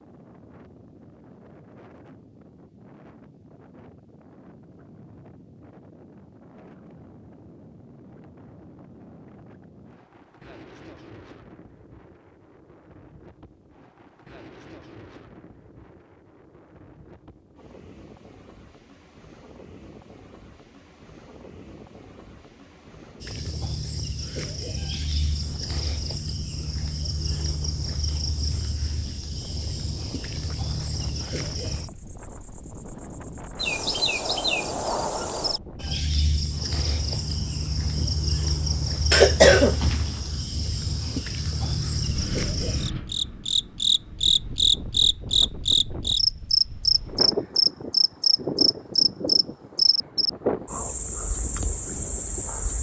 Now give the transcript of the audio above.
(no speech)